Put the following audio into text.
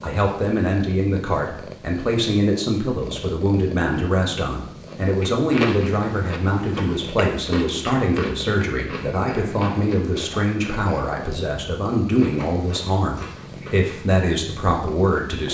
I helped them in emptying the cart and placing in it some pillows for the wounded man to rest on, and it was only when the driver had mounted to his place and was starting for the surgery that I bethought me of the strange power I possessed of undoing all this harm, if that is the proper word to describe